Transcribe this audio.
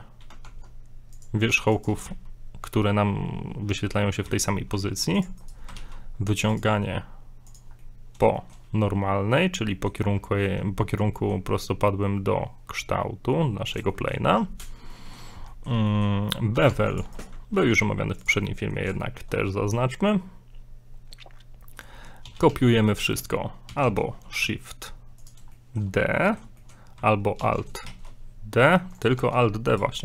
wierzchołków, które nam wyświetlają się w tej samej pozycji. Wyciąganie po normalnej, czyli po kierunku prostopadłym do kształtu naszego plane'a. Bevel był już omawiany w poprzednim filmie, jednak też zaznaczmy. Kopiujemy wszystko albo Shift D, albo Alt D, tylko Alt D właśnie.